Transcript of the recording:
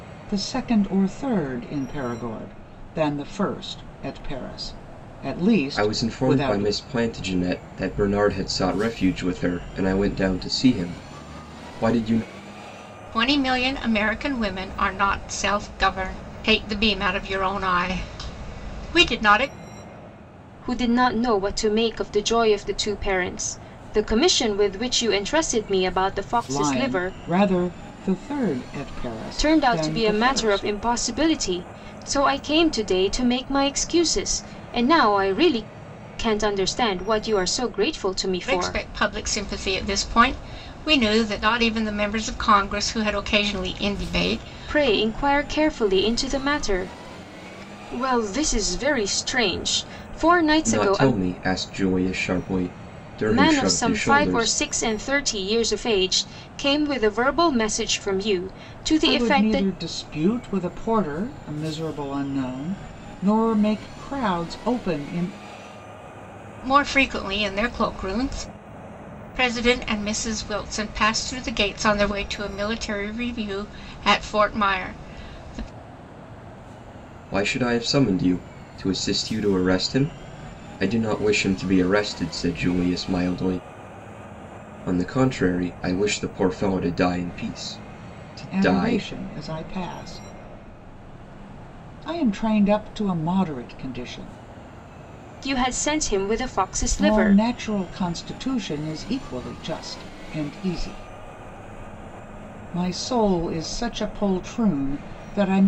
the second or third in Perigord than the first at Paris. At least, I was informed by Miss Plantagenet that Bernard had sought refuge with her, and I went down to see him. Why did you... 20 million American women are not self-governed. Take the beam out of your own eye. We did not... Who did not know what to make of the joy of the two parents. The commission with which you entrusted me about the fox's liver... rather, the third at Paris... turned out to be a matter of impossibility. So I came today to make my excuses. And now I really can't understand what you are so grateful to me for. I expect public sympathy at this point. We knew that not even the members of Congress who had occasionally in debate... Pray inquire carefully into the matter. Well, this is very strange. 4 nights ago... tell me, asked Julia sharply. A man of some 5 or 6 and 30 years of age came with a verbal message from you, to the effect that... I would neither dispute with a porter, a miserable unknown, nor make crowds open in... more frequently in their cloakrooms. President and Mrs. Wilson passed through the gates on their way to a military review at Fort Myer. Why should I have summoned you? To assist you to arrest him? I do not wish him to be arrested, said Julius mildly. On the contrary, I wish the poor fellow to die in peace. To die as I pass. I am trained up to a moderate condition. You had sent him with a fox's liver. Our natural constitution is equally just and easy. My soul is such a poltroon that I